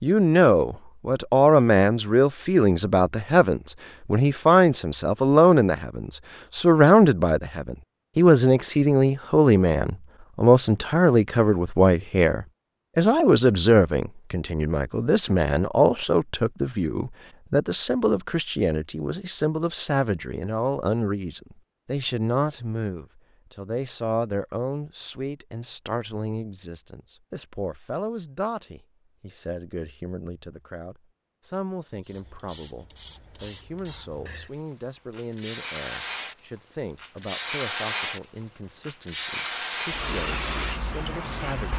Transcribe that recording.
You know what are a man's real feelings about the heavens when he finds himself alone in the heavens, surrounded by the heavens. He was an exceedingly holy man, almost entirely covered with white hair. As I was observing, continued Michael, this man also took the view that the symbol of Christianity was a symbol of savagery and all unreason. They should not move till they saw their own sweet and startling existence. This poor fellow is doughty, he said good-humoredly to the crowd. Some will think it improbable that a human soul swinging desperately in mid-air should think about philosophical inconsistency. Christianity is a symbol of savagery